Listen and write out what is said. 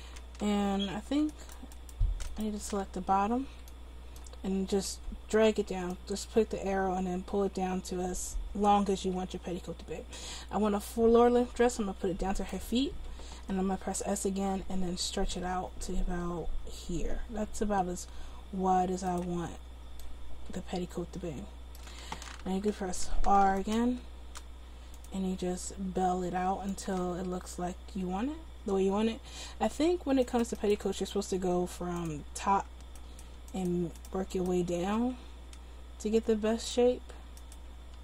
And I think I need to select the bottom and just drag it down. Just click the arrow and then pull it down to as long as you want your petticoat to be. I want a full lower length dress. I'm going to put it down to her feet, and I'm going to press S again and then stretch it out to about here. That's about as wide as I want the petticoat to be. Now you can press R again and you just bell it out until it looks like you want it, the way you want it. I think when it comes to petticoats, you're supposed to go from top and work your way down to get the best shape.